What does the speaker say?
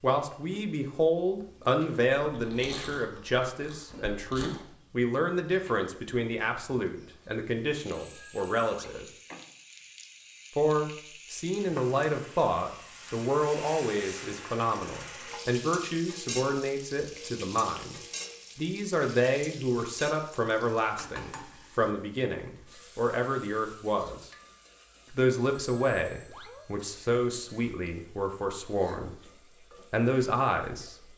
Whilst we behold unveiled the nature of justice and truth, we learn the difference between the absolute and the conditional or relative. For, seen in the light of thought, the world always is phenomenal, and virtue subordinates it to the mind. These are they who were set up from everlasting, from the beginning, or ever the earth was. Those lips away, which so sweetly were forsworn, and those eyes,